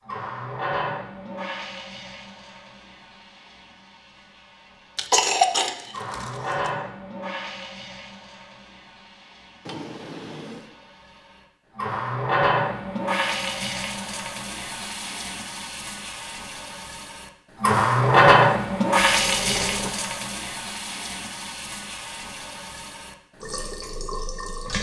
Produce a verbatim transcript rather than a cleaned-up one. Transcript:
(no speech)